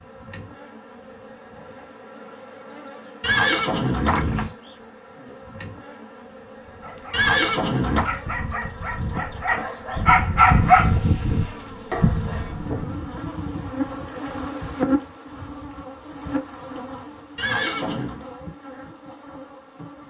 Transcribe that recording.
(no speech)